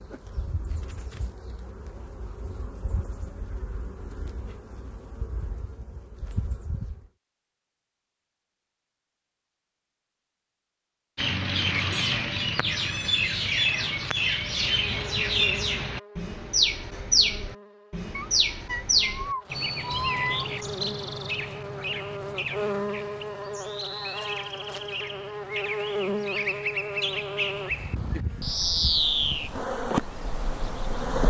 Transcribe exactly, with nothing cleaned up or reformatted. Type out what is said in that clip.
(no speech)